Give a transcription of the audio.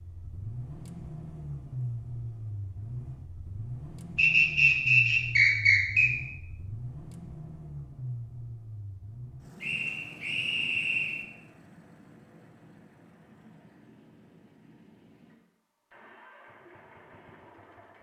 (no speech)